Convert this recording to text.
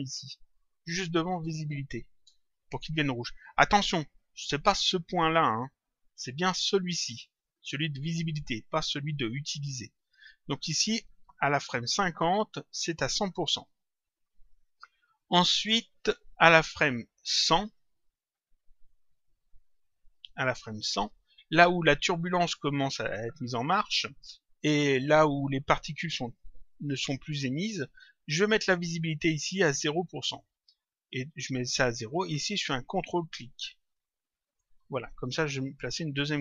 ici, juste devant visibilité, pour qu'il devienne rouge. Attention, c'est pas ce point-là, hein. C'est bien celui-ci, celui de visibilité, pas celui de utiliser. Donc ici, à la frame 50, c'est à 100%. Ensuite, à la frame 100, là où la turbulence commence à être mise en marche, et là où les particules ne sont plus émises, je vais mettre la visibilité ici à 0%. Et je mets ça à 0, et ici je fais un contrôle-clic. Voilà, comme ça je vais me placer une deuxième